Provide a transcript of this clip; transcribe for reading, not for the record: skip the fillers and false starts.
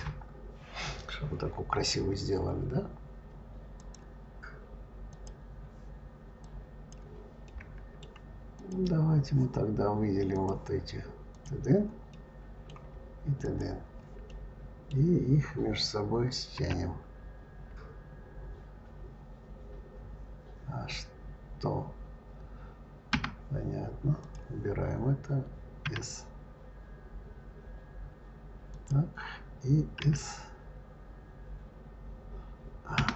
Чтобы такую красивую сделали, да? Давайте мы тогда выделим вот эти ТД и ТД. И их между собой стянем. А что? Понятно. Убираем это. S. Так. И S.